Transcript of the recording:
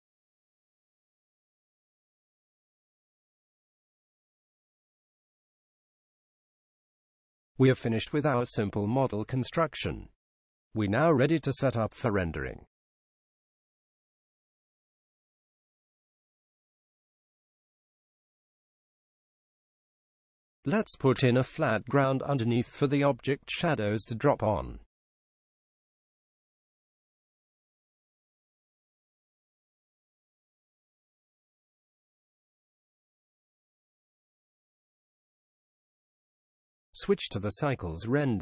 We are finished with our simple model construction. We're now ready to set up for rendering. Let's put in a flat ground underneath for the object shadows to drop on. Switch to the cycles render.